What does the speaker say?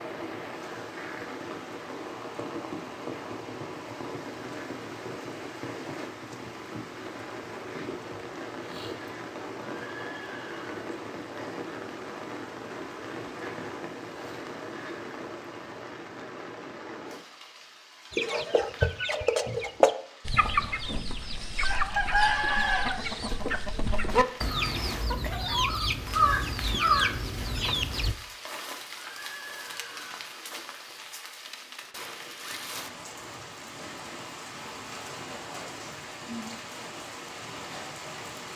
(no speech)